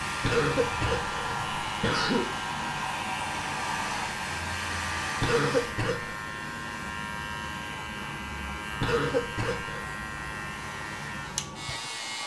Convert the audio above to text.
(no speech)